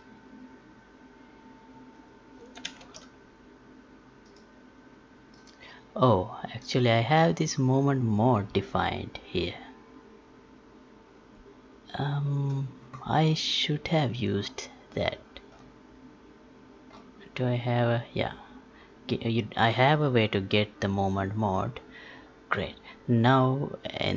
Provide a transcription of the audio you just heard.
Oh, actually I have this movement mode defined here. I should have used that. Do I have a, yeah, I have a way to get the movement mode. Great. Now